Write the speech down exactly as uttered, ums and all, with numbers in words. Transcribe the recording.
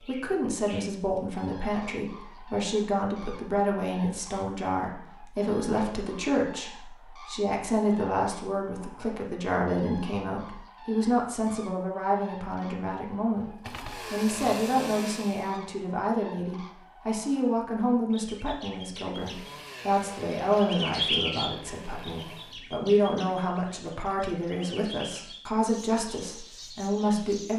We couldn't send Missus Bolton from the pantry, where she had gone to put the bread away in its stone jar, if it was left to the church. She accented the last word with the click of the jar lid and came out. He was not sensible of arriving upon a dramatic moment. When he said, without noticing the attitude of either lady, "I see you walking home with Mister Putney, Miss Kilburn." "That's the way Ellen and I feel about it," said Putney. "But we don't know how much of a party there is with us. Cause of justice, and we must do everything